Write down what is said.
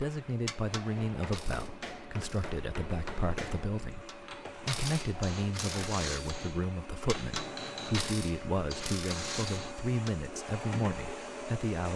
designated by the ringing of a bell, constructed at the back part of the building, and connected by means of a wire with the room of the footman, whose duty it was to ring fully 3 minutes every morning at the hour